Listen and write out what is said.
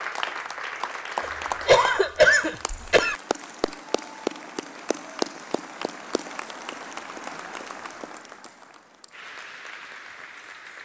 (no speech)